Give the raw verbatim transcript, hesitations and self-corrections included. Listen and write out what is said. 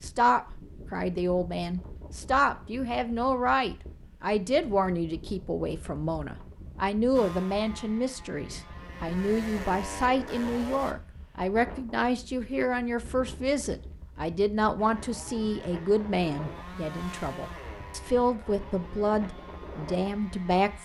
"Stop!" cried the old man. "Stop! You have no right. I did warn you to keep away from Mona. I knew of the mansion mysteries. I knew you by sight in New York. I recognized you here on your first visit. I did not want to see a good man get in trouble." Filled with the blood dammed back